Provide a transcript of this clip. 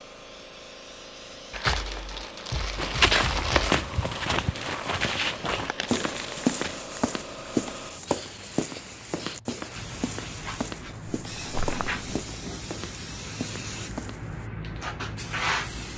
(no speech)